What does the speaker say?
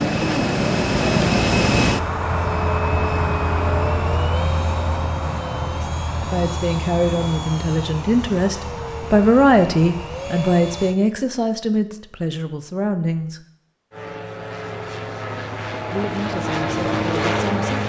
By its being carried on with intelligent interest, by variety, and by its being exercised amidst pleasurable surroundings. We emphasize that some